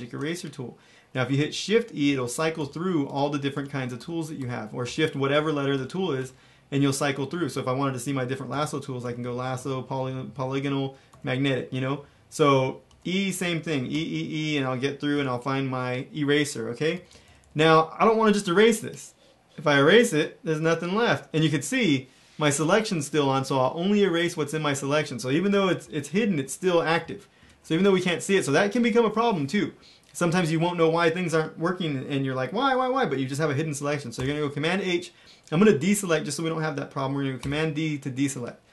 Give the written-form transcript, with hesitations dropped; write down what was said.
eraser tool. Now if you hit Shift E, it'll cycle through all the different kinds of tools that you have, or Shift whatever letter the tool is, and you'll cycle through. So if I wanted to see my different lasso tools, I can go lasso, polygonal, magnetic, you know. So E, same thing, E, and I'll get through and I'll find my eraser, okay? Now I don't want to just erase this. If I erase it, there's nothing left. And you can see my selection's still on, so I'll only erase what's in my selection. So even though it's hidden, it's still active. So even though we can't see it, so that can become a problem too. Sometimes you won't know why things aren't working and you're like, why? But you just have a hidden selection. So you're going to go Command H. I'm going to deselect just so we don't have that problem. We're going to go Command D to deselect.